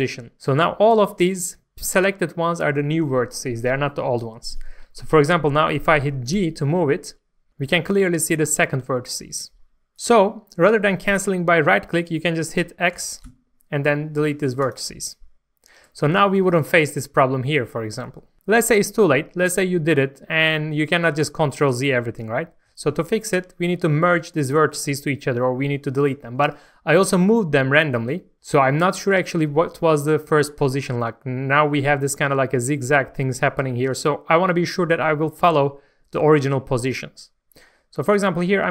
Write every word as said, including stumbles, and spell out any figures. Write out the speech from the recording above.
So now all of these selected ones are the new vertices, they are not the old ones. So for example, now if I hit G to move it, we can clearly see the second vertices. So rather than cancelling by right click, you can just hit X and then delete these vertices. So now we wouldn't face this problem here, for example. Let's say it's too late, let's say you did it and you cannot just control Z everything, right? So to fix it, we need to merge these vertices to each other, or we need to delete them. But I also moved them randomly, so I'm not sure actually what was the first position like. Now we have this kind of like a zigzag things happening here, so I want to be sure that I will follow the original positions. So for example, here